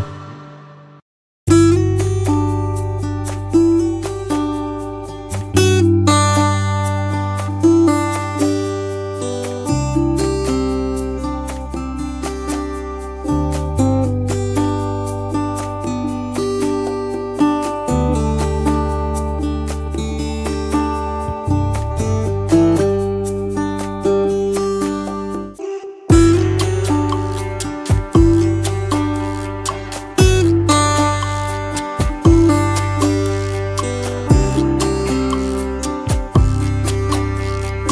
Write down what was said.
(no speech)